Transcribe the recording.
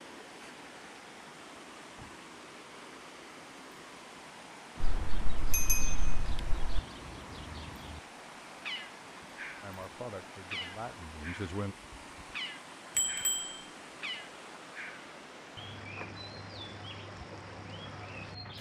Our products are given Latin names as when